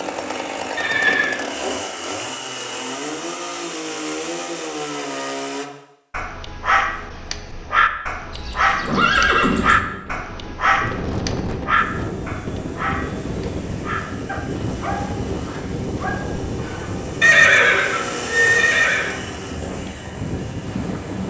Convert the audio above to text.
(no speech)